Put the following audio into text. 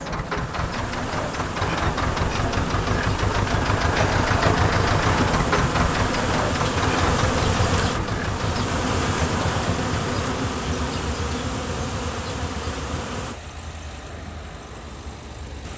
(no speech)